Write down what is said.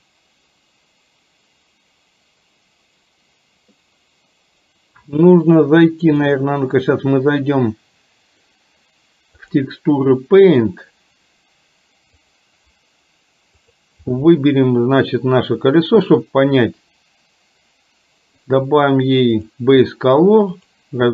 Нужно зайти, наверное, ну-ка сейчас мы зайдем в текстуры Paint. Выберем, значит, наше колесо, чтобы понять. Добавим ей Base Color.